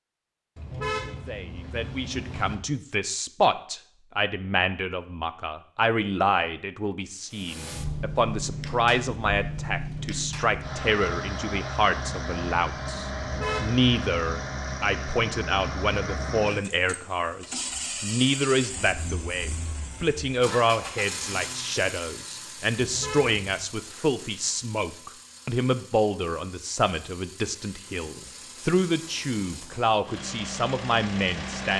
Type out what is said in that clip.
Say that we should come to this spot, I demanded of Maka. I relied, it will be seen, upon the surprise of my attack to strike terror into the hearts of the louts. Neither, I pointed out one of the fallen air cars, neither is that the way, flitting over our heads like shadows, and destroying us with filthy smoke. And him a boulder on the summit of a distant hill. Through the tube, Clow could see some of my men standing